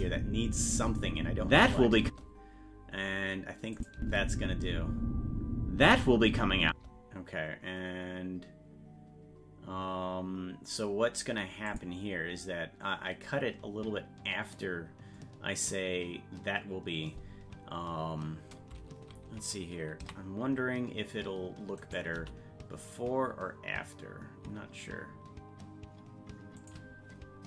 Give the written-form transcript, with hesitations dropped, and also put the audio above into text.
here that needs something, and I don't know what. That will be... And I think that's gonna do. That will be coming out. Okay, and... so what's gonna happen here is that I cut it a little bit after I say that will be... let's see here. I'm wondering if it'll look better before or after. I'm not sure.